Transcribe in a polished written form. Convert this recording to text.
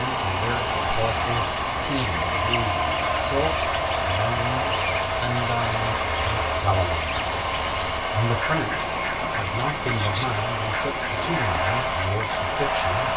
either poetry, hymn, soaps, undines, and salamanders. And the French have not been behind in substituting them in works of fiction